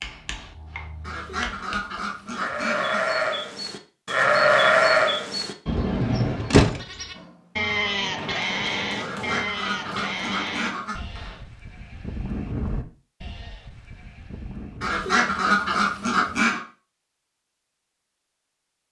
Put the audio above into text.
(no speech)